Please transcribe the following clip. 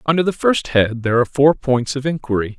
Under the first head, there are 4 points of inquiry.